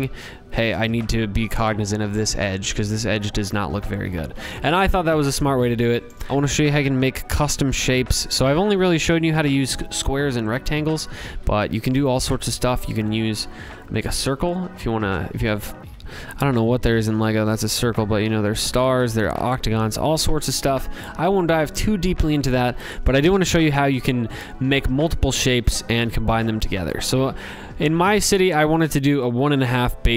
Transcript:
hey, I need to be cognizant of this edge because this edge does not look very good. And I thought that was a smart way to do it. I want to show you how you can make custom shapes. So I've only really shown you how to use squares and rectangles, but you can do all sorts of stuff. You can make a circle if you want to, if you have, I don't know what there is in Lego that's a circle, but you know, there's stars, there are octagons, all sorts of stuff. I won't dive too deeply into that, but I do want to show you how you can make multiple shapes and combine them together. So in my city, I wanted to do a 1.5 base